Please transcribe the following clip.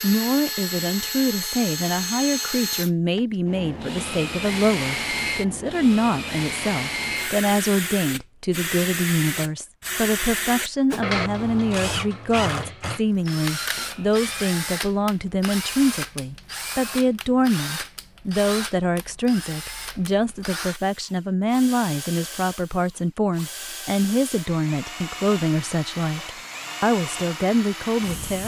Nor is it untrue to say that a higher creature may be made for the sake of a lower, considered not in itself, but as ordained to the good of the universe. For the perfection of the heaven and the earth regards, seemingly, those things that belong to them intrinsically, but the adornment, those that are extrinsic, just as the perfection of a man lies in his proper parts and form, and his adornment and clothing are such like. I was still deadly cold with terror.